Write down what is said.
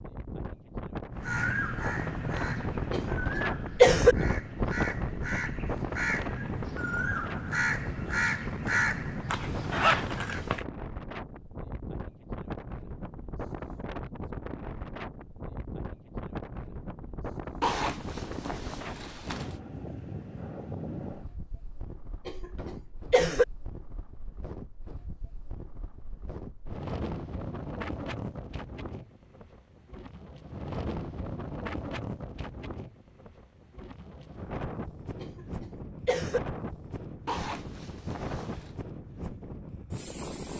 (no speech)